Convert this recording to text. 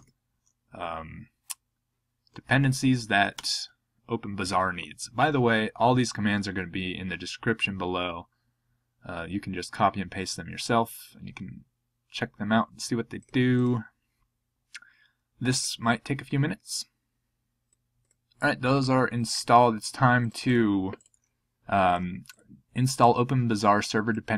dependencies that OpenBazaar needs. By the way, all these commands are going to be in the description below. You can just copy and paste them yourself, and you can check them out and see what they do. This might take a few minutes. Alright, those are installed. It's time to install OpenBazaar server dependencies.